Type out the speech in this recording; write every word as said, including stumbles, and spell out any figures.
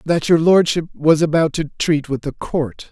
that your lordship was about to treat with the court.